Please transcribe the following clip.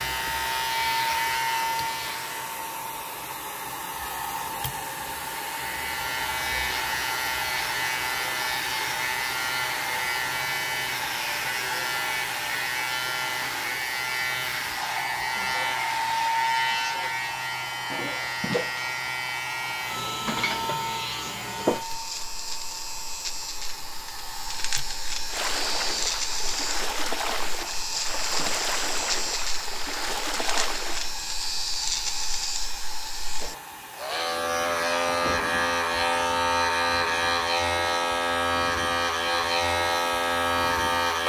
(no speech)